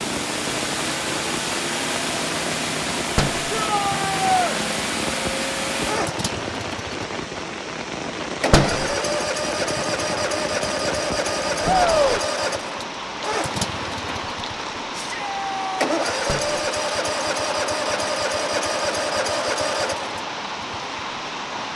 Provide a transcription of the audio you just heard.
(no speech)